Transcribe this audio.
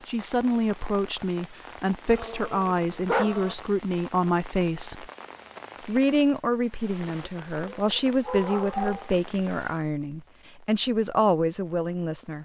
She suddenly approached me, and fixed her eyes in eager scrutiny on my face, reading or repeating them to her while she was busy with her baking or ironing, and she was always a willing listener.